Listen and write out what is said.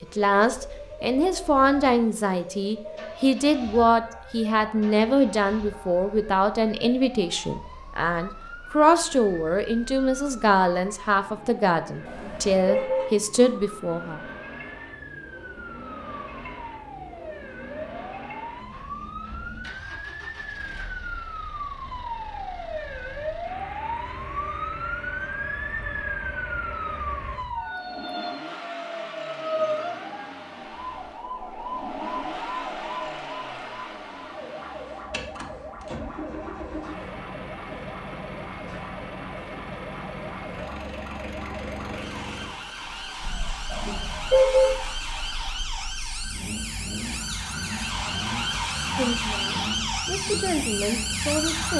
At last, in his fond anxiety, he did what he had never done before without an invitation, and crossed over into Mrs. Garland's half of the garden, till he stood before her. Mr. Gentleman saw his